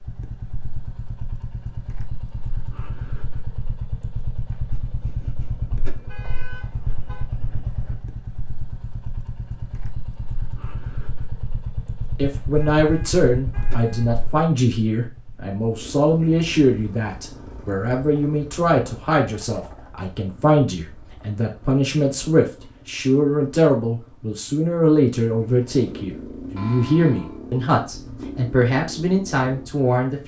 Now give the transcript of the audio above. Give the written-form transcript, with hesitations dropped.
If when I return I do not find you here, I most solemnly assure you that, wherever you may try to hide yourself, I can find you, and that punishment swift, sure and terrible will sooner or later overtake you. Do you hear me?" And hut, and perhaps been in time to warn the